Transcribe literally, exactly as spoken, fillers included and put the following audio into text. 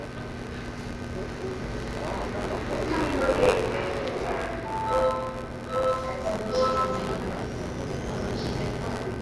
(no speech)